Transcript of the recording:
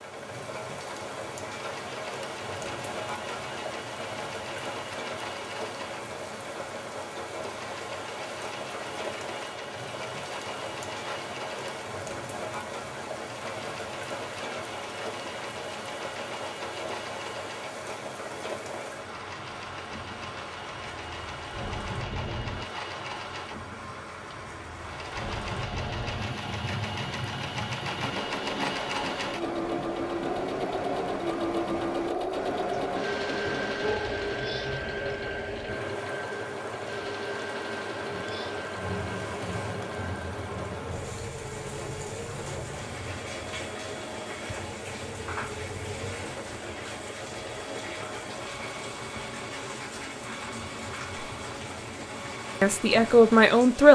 The echo of my own thrill.